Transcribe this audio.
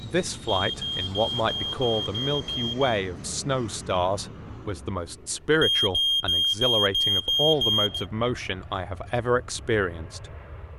This flight, in what might be called a Milky Way of snow stars, was the most spiritual and exhilarating of all the modes of motion I have ever experienced.